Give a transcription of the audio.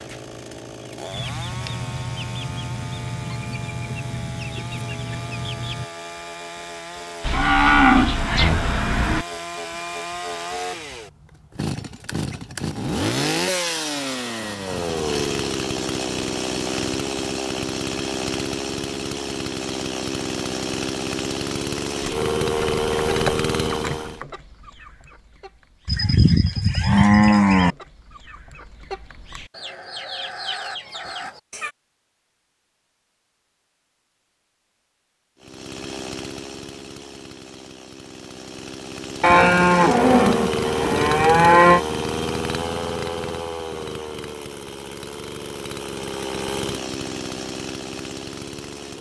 (no speech)